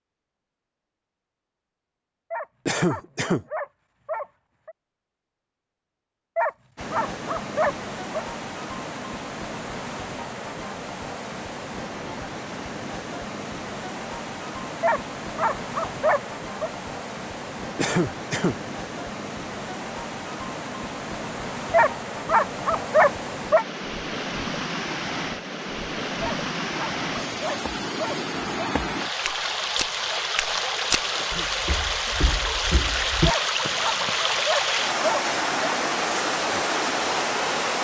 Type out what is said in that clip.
(no speech)